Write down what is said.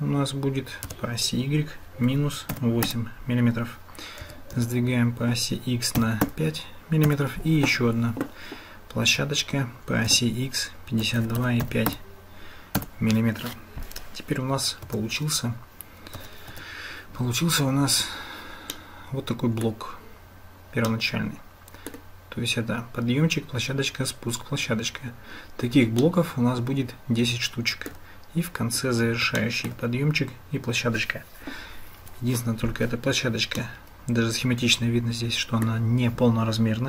у нас будет по оси Y минус 8 мм. Сдвигаем по оси X на 5 мм. И еще одна площадочка по оси X 52,5 мм. Теперь у нас получился у нас вот такой блок первоначальный. То есть это подъемчик, площадочка, спуск, площадочка. Таких блоков у нас будет 10 штучек. И в конце завершающий подъемчик и площадочка. Единственное, только эта площадочка, даже схематично видно здесь, что она не полноразмерная.